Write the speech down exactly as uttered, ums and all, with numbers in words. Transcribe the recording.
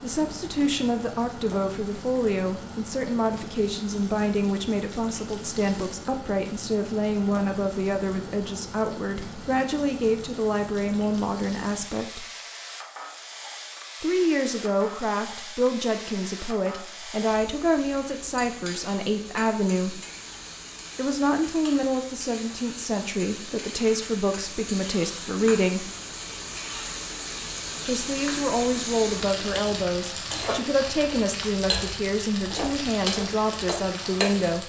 The substitution of the octavo for the folio, and certain modifications in binding which made it possible to stand books upright instead of laying one above the other with edges outward, gradually gave to the library a more modern aspect. Three years ago Kraft, Bill Judkins, a poet, and I took our meals at Cypher's on eighth avenue. It was not until the middle of the seventeenth century that the taste for books became a taste for reading. Her sleeves were always rolled above her elbows. She could have taken us Three Musketeers in her two hands and dropped us out of the window.